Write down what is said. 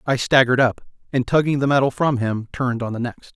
I staggered up, and tugging the metal from him, turned on the next.